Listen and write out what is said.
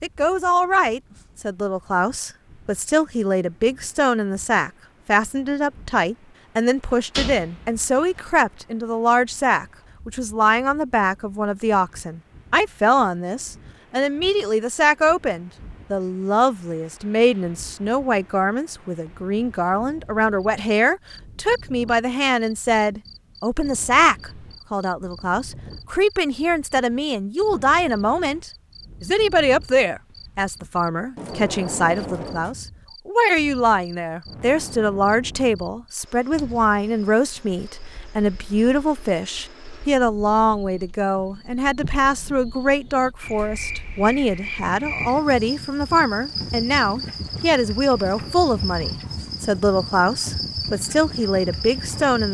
"It goes all right," said Little Klaus, but still he laid a big stone in the sack, fastened it up tight, and then pushed it in, and so he crept into the large sack, which was lying on the back of one of the oxen. I fell on this, and immediately the sack opened. The loveliest maiden in snow-white garments, with a green garland around her wet hair, took me by the hand and said, "Open the sack," called out Little Klaus. "Creep in here instead of me, and you will die in a moment." "Is anybody up there?" asked the farmer, catching sight of Little Klaus. "Why are you lying there?" There stood a large table, spread with wine and roast meat, and a beautiful fish. He had a long way to go, and had to pass through a great dark forest. One he had already from the farmer, and now he had his wheelbarrow full of money, said Little Klaus, but still he laid a big stone in